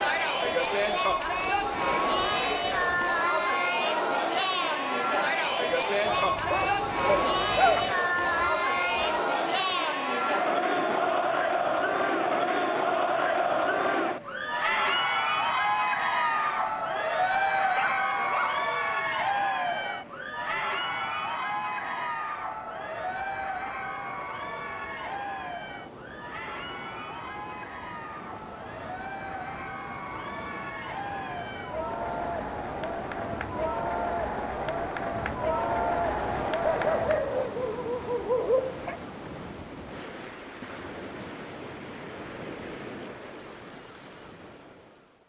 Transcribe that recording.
(no speech)